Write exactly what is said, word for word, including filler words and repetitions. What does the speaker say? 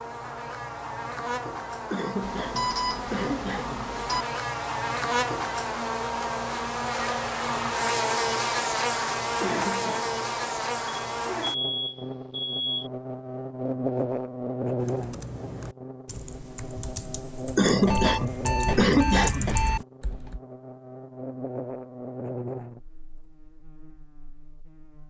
(no speech)